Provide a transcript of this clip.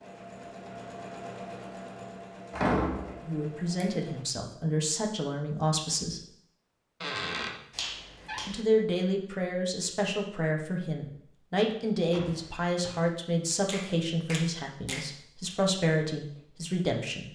who had presented himself under such alarming auspices. And to their daily prayers, a special prayer for him. Night and day these pious hearts made supplication for his happiness, his prosperity, his redemption.